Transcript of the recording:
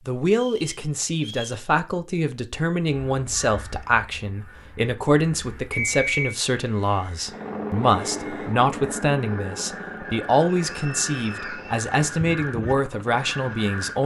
The will is conceived as a faculty of determining oneself to action in accordance with the conception of certain laws. It must, notwithstanding this, be always conceived as estimating the worth of rational beings